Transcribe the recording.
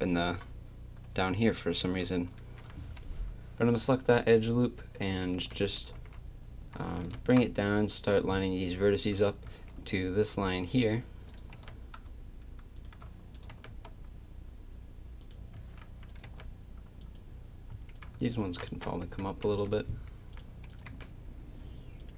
in the down here for some reason. But I'm going to select that edge loop and just bring it down, start lining these vertices up to this line here. These ones can probably come up a little bit.